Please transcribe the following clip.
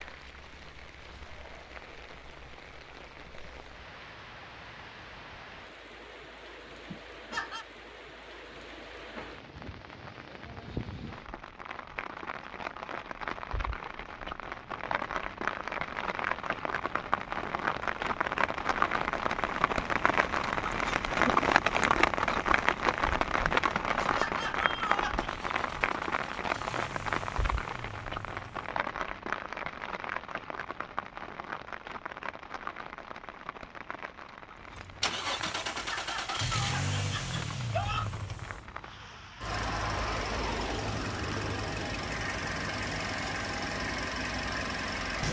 (no speech)